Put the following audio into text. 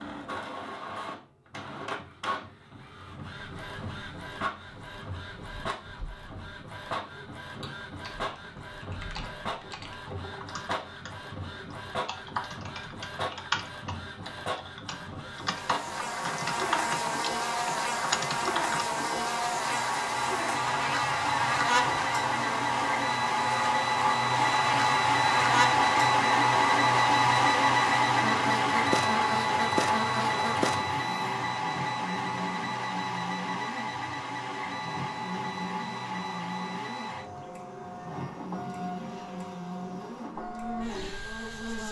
(no speech)